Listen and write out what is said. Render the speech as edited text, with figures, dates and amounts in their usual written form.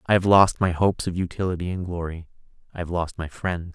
I have lost my hopes of utility and glory. I have lost my friends.